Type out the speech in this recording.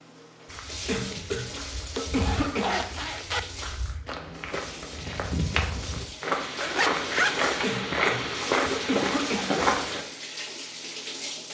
(no speech)